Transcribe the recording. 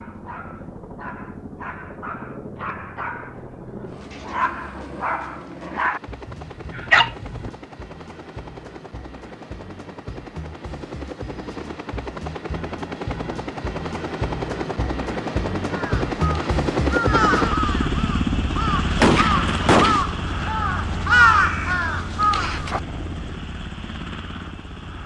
(no speech)